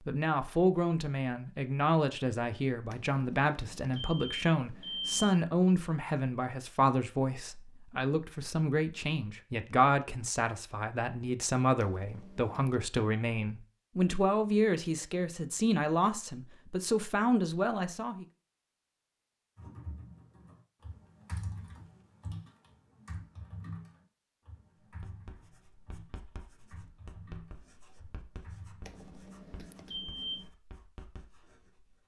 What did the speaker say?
but now full grown to man, acknowledged as I hear by John the Baptist and in public shown, son owned from heaven by his Father's voice. I looked for some great change, yet God can satisfy that need some other way, though hunger still remain. When 12 years he scarce had seen, I lost him, but so found as well I saw he...